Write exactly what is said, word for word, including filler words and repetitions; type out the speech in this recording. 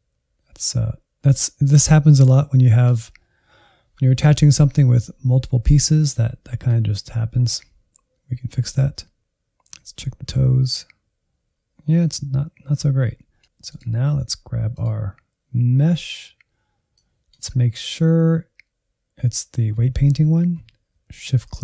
That's uh, that's this happens a lot when you have when you're attaching something with multiple pieces. That that kind of just happens. We can fix that. Let's check the toes. Yeah, it's not not so great. So now let's grab our mesh. Let's make sure it's the weight painting one. Shift click.